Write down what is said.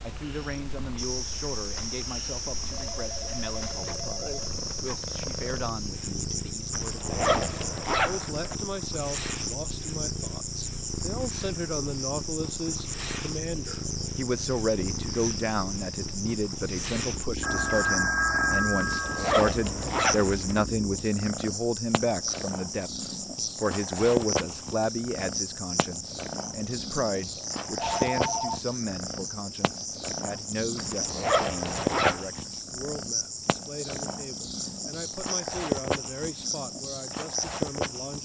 I threw the reins on the mule's shoulder and gave myself up to regrets and melancholy thoughts, whilst she fared on with me to the eastward of the house. I was left to myself, lost in my thoughts. They all centered on the Nautilus's commander. He was so ready to go down that it needed but a gentle push to start him, and once started, there was nothing within him to hold him back from the depths, for his will was as flabby as his conscience, and his pride, which stands to some men for conscience, had no definite direction. World map displayed on the table, and I put my finger on the very spot where I just determined longitude